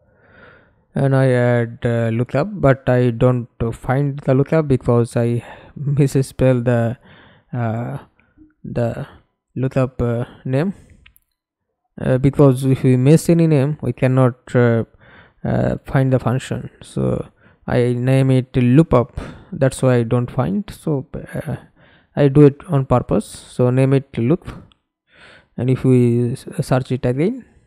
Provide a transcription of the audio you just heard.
and I add lookup, but I don't find the lookup because I misspell the lookup name, because if we miss any name we cannot find the function. So I name it lookup, that's why I don't find. So I do it on purpose, so name it loop, and if we search it again